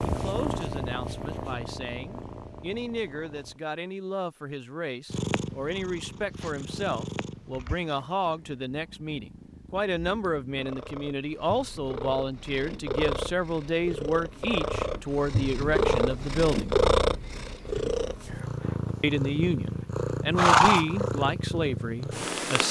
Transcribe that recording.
He closed his announcement by saying, "Any nigger that's got any love for his race or any respect for himself will bring a hog to the next meeting." Quite a number of men in the community also volunteered to give several days' work each toward the erection of the building in the Union, and will be, like slavery, a